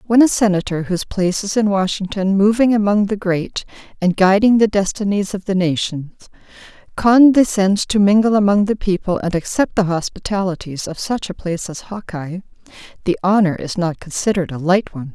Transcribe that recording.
When a senator whose place is in Washington, moving among the great and guiding the destinies of the nations, condescends to mingle among the people and accept the hospitalities of such a place as Hawkeye, the honor is not considered a light one.